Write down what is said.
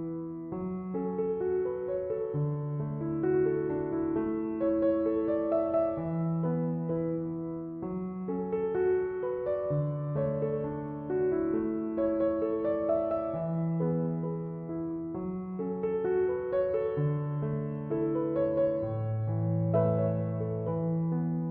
(no speech)